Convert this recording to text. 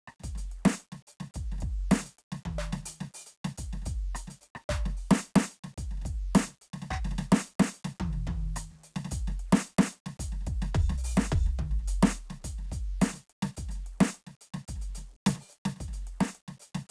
(no speech)